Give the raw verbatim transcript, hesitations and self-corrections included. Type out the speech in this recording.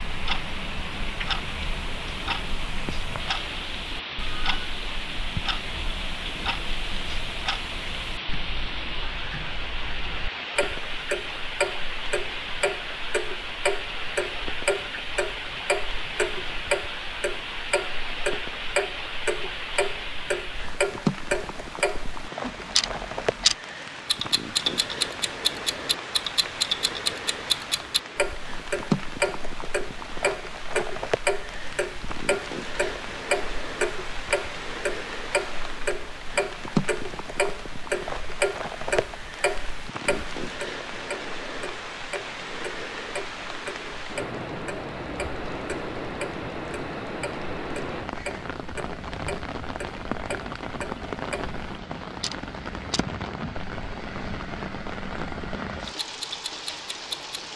(no speech)